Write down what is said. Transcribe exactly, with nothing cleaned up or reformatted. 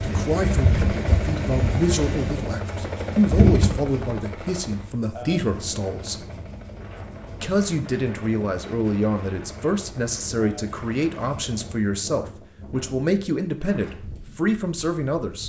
The cry from Pippa defeated our miserable little effort, and was always followed by the hissing from the theater stalls. Because you didn't realize early on that it's first necessary to create options for yourself, which will make you independent, free from serving others.